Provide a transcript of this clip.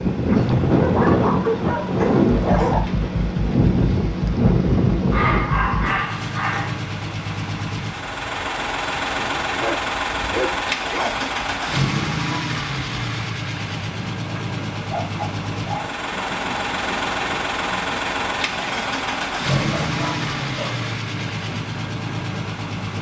(no speech)